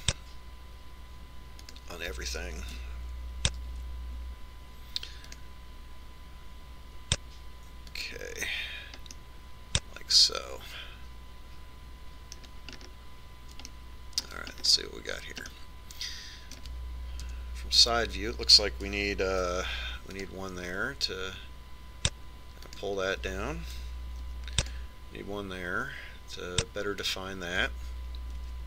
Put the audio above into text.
on everything. Okay, like so. Alright, let's see what we got here. From side view, it looks like we need one there to pull that down. Need one there to better define that.